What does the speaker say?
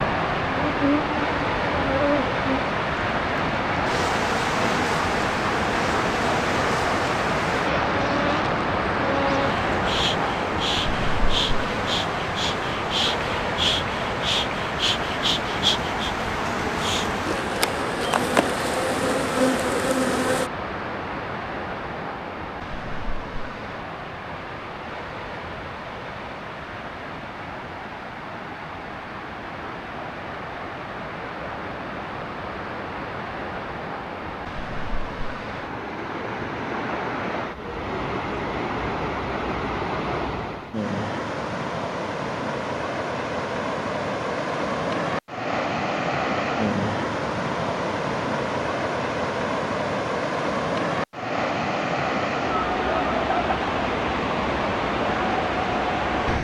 (no speech)